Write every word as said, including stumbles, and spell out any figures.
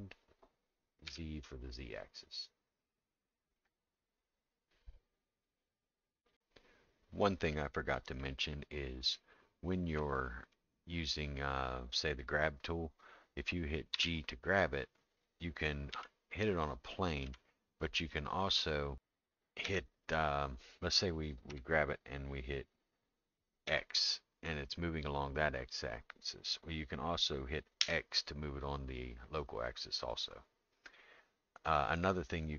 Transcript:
z for the z-axis. One thing I forgot to mention is when you're using, uh, say, the grab tool, if you hit G to grab it, you can hit it on a plane, but you can also hit, um, let's say we, we grab it and we hit X, and it's moving along that x-axis. Well, you can also hit X to move it on the local axis also. Uh, another thing you